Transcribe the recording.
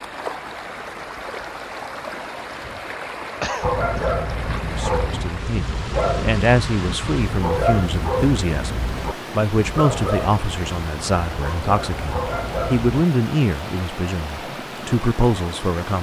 And as he was free from the fumes of enthusiasm, by which most of the officers on that side were intoxicated, he would lend an ear, it was presumed, to proposals for a